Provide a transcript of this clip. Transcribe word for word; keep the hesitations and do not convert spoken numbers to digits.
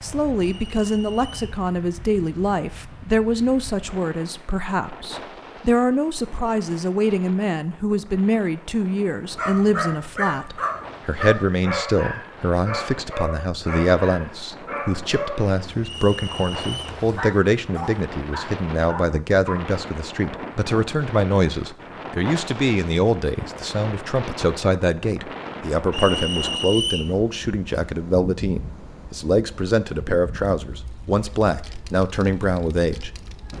Slowly, because in the lexicon of his daily life, there was no such word as perhaps. There are no surprises awaiting a man who has been married two years and lives in a flat. Her head remained still, her eyes fixed upon the house of the Avellanos, whose chipped pilasters, broken cornices, the whole degradation of dignity was hidden now by the gathering dusk of the street. But to return to my noises, there used to be, in the old days, the sound of trumpets outside that gate. The upper part of him was clothed in an old shooting jacket of velveteen. His legs presented a pair of trousers, once black, now turning brown with age.